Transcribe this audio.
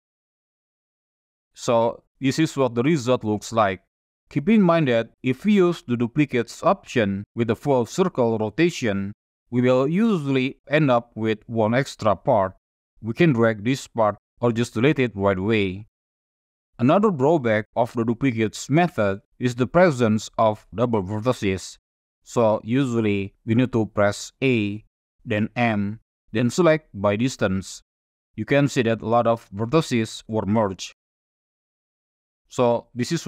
So this is what the result looks like. Keep in mind that if we use the duplicates option with the full circle rotation, we will usually end up with one extra part. We can drag this part or just delete it right away. Another drawback of the duplicates method is the presence of double vertices. So usually we need to press A, then M, then select by distance. You can see that a lot of vertices were merged. So this is